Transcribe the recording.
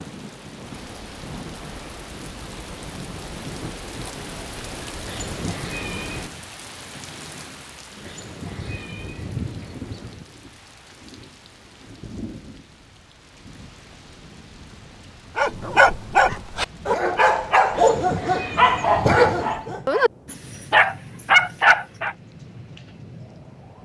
(no speech)